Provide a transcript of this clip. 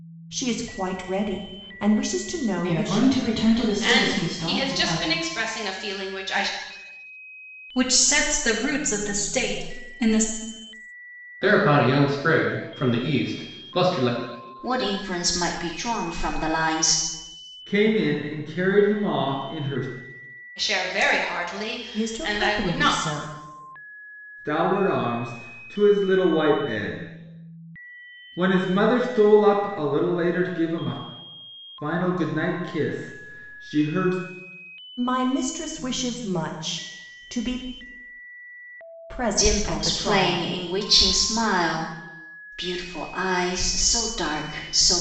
She is quite ready and wishes to know if she to return to the service. And he has just been expressing a feeling which sets the roots of the state in this. Thereupon a young sprig from the east, blustered like. What inference might be drawn from the lines? Came in and carried him off in her. Share very heartily, and I would not. Stalwart arms to his little white bed. When his mother stole up a little later to give him a final goodnight kiss, she heard. My mistress wishes much to be present at the playing in witching smile, beautiful eyes so dark, so